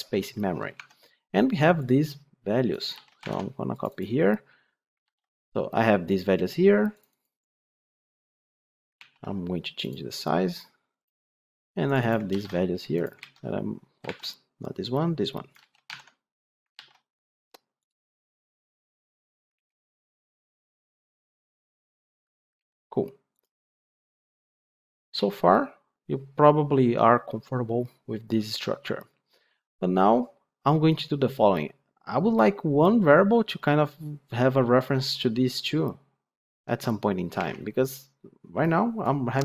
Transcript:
space in memory. And we have these values. So I'm gonna copy here. So I have these values here. I'm going to change the size. And I have these values here. And oops, not this one, this one. Cool. So far, you probably are comfortable with this structure. But now I'm going to do the following. I would like one variable to kind of have a reference to these two at some point in time, because right now I'm having